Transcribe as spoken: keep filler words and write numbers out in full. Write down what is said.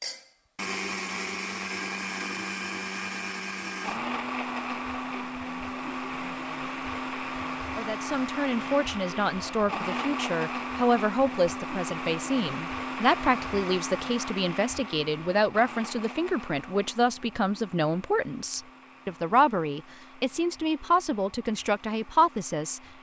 Or that some turn in fortune is not in store for the future, however hopeless the present may seem. That practically leaves the case to be investigated without reference to the fingerprint, which thus becomes of no importance. Of the robbery, it seems to me possible to construct a hypothesis